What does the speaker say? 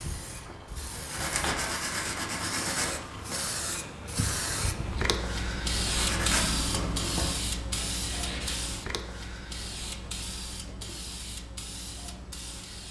(no speech)